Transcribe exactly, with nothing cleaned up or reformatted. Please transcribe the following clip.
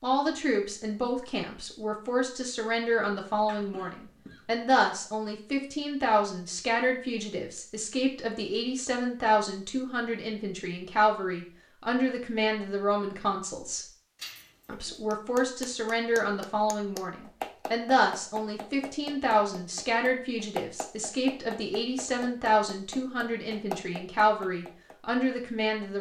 All the troops in both camps were forced to surrender on the following morning, and thus only fifteen thousand scattered fugitives escaped of the eighty-seven thousand two hundred infantry and cavalry under the command of the Roman consuls. Were forced to surrender on the following morning, and thus only fifteen thousand scattered fugitives escaped of the eighty-seven thousand two hundred infantry and cavalry under the command of the